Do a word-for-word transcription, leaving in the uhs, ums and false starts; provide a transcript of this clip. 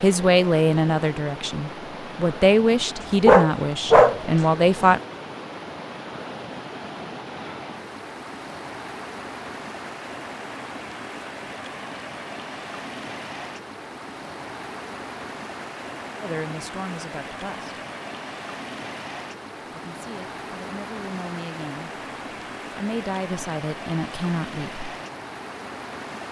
His way lay in another direction. What they wished, he did not wish, and while they fought and the storm is about to bust. I can see it, but it never will know me again. I may die beside it, and it cannot leap.